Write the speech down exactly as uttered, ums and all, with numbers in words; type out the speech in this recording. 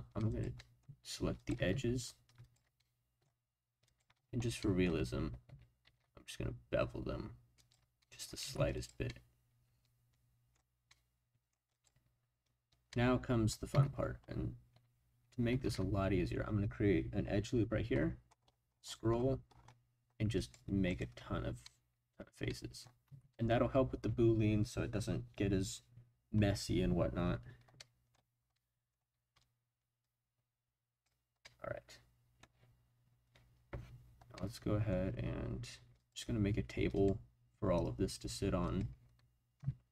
I'm going to select the edges. And just for realism, I'm just going to bevel them just the slightest bit. Now comes the fun part, and to make this a lot easier, I'm going to create an edge loop right here, scroll, and just make a ton of, ton of faces. And that'll help with the boolean so it doesn't get as messy and whatnot. All right. Now let's go ahead and I'm just going to make a table for all of this to sit on.